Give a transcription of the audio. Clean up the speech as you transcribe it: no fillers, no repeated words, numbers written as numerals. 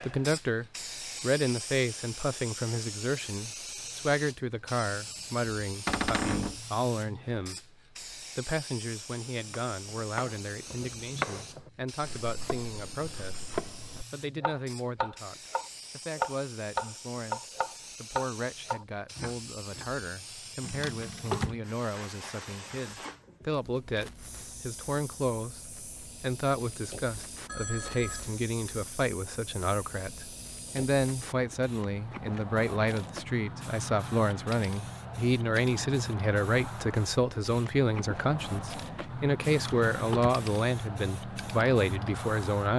The conductor, red in the face and puffing from his exertion, swaggered through the car, muttering, "Puppy, I'll learn him." The passengers, when he had gone, were loud in their indignation and talked about singing a protest, but they did nothing more than talk. The fact was that in Florence, the poor wretch had got hold of a Tartar, compared with whom Leonora was a sucking kid. Philip looked at his torn clothes and thought with disgust of his haste in getting into a fight with such an autocrat. And then, quite suddenly, in the bright light of the street, I saw Florence running. He nor any citizen had a right to consult his own feelings or conscience in a case where a law of the land had been violated before his own eyes.